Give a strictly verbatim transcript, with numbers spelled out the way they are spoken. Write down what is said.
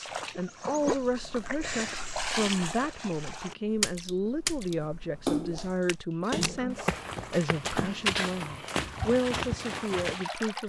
and all the rest of her sex from that moment became as little the objects of desire to my sense as of Pasha's love. Well, for Sophia, the proof of